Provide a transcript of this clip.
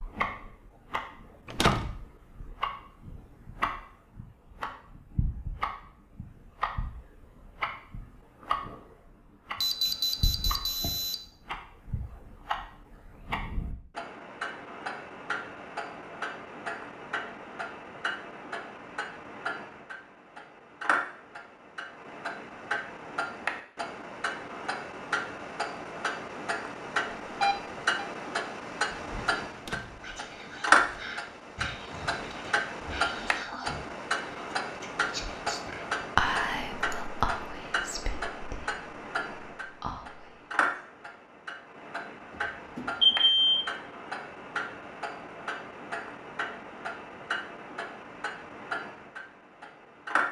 (no speech)